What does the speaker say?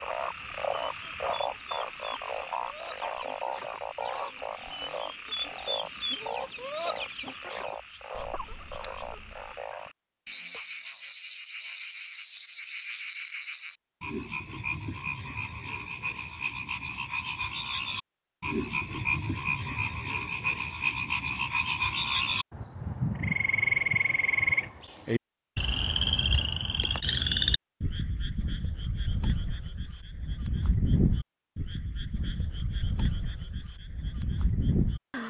(no speech)